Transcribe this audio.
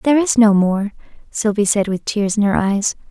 "There is no more," Sylvie said with tears in her eyes.